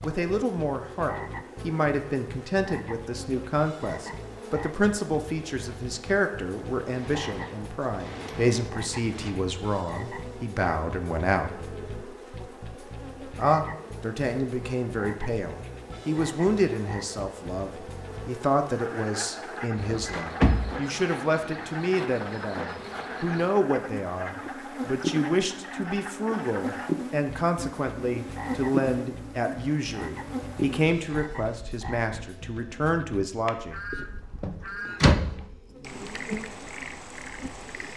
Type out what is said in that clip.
With a little more heart, he might have been contented with this new conquest, but the principal features of his character were ambition and pride. Bazin perceived he was wrong. He bowed and went out. D'Artagnan became very pale. He was wounded in his self-love. He thought that it was in his love. You should have left it to me then, madame, who know what they are. But you wished to be frugal, and consequently to lend at usury. He came to request his master to return to his lodging.